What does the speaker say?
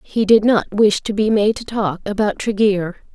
He did not wish to be made to talk about Tregear.